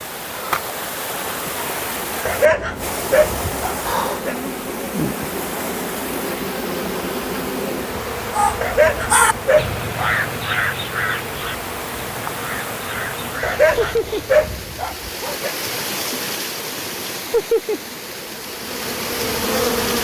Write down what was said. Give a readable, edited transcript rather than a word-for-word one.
(no speech)